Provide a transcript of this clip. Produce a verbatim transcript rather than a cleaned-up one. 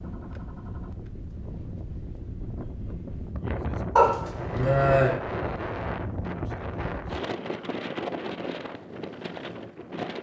Yeah.